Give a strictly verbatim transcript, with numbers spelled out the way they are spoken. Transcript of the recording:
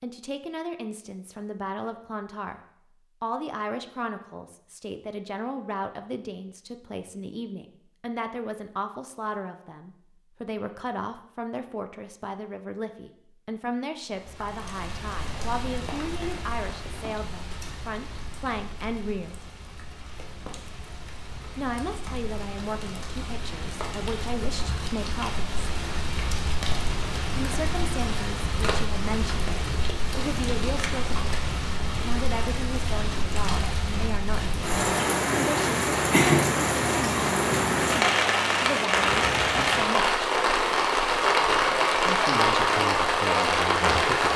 And to take another instance from the Battle of Clontarf, all the Irish chronicles state that a general rout of the Danes took place in the evening, and that there was an awful slaughter of them, for they were cut off from their fortress by the river Liffey, and from their ships by the high tide, while the infuriated Irish assailed them, front, flank, and rear. Now I must tell you that I am working at two pictures, of which I wished to make copies. In the circumstances which you have mentioned, it would be a real skill to do, now that everything is going to resolve, and they are not